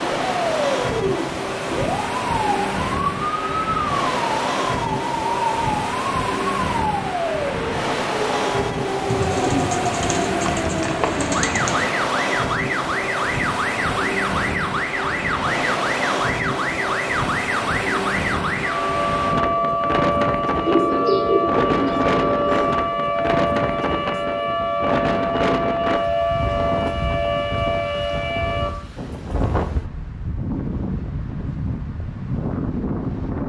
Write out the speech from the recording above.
(no speech)